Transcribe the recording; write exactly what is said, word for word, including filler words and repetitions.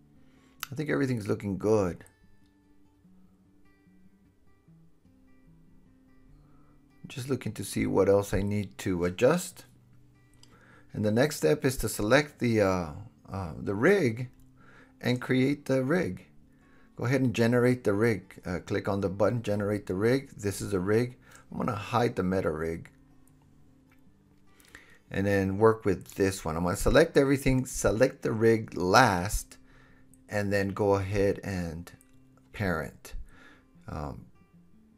I think everything's looking good. Just looking to see what else I need to adjust. And the next step is to select the uh, uh, the rig and create the rig. Go ahead and generate the rig. Uh, click on the button, generate the rig. This is a rig. I'm going to hide the meta rig. And then work with this one. I'm going to select everything, select the rig last, and then go ahead and parent. Um,